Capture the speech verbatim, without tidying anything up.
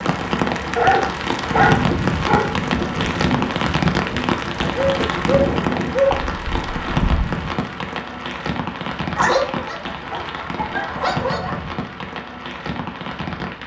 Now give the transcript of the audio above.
(no speech)